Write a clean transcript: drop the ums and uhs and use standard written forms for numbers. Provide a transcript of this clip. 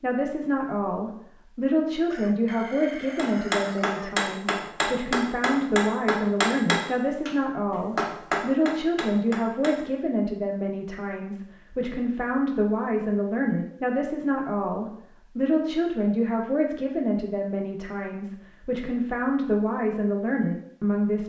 Now this is not all. Little children do have words given unto them many times, which confound the wise and the learned. Now this is not all. Little children do have words given unto them many times, which confound the wise and the learned. Now this is not all. Little children do have words given unto them many times, which confound the wise and the learned. Among this